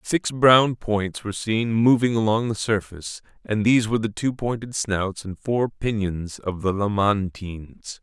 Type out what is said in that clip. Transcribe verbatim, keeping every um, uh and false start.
Six brown points were seen moving along the surface, and these were the two-pointed snouts and four pinions of the lamantines.